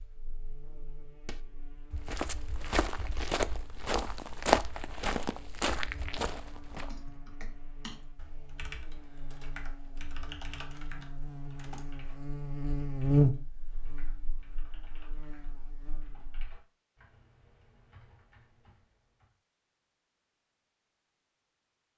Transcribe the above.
(no speech)